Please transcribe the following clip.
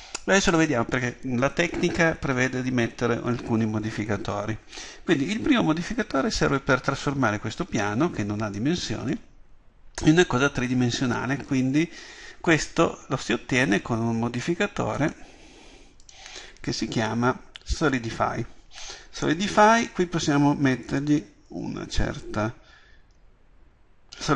Adesso lo vediamo perché la tecnica prevede di mettere alcuni modificatori. Quindi il primo modificatore serve per trasformare questo piano, che non ha dimensioni, in una cosa tridimensionale. Quindi questo lo si ottiene con un modificatore che si chiama Solidify. Solidify, qui possiamo mettergli una certa